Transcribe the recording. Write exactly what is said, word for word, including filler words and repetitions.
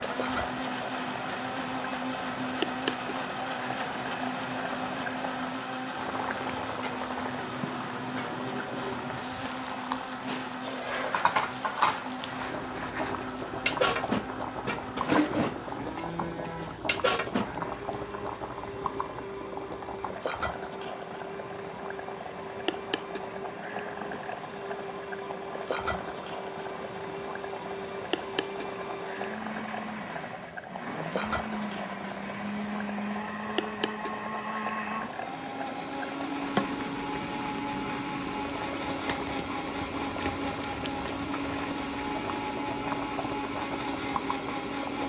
(no speech)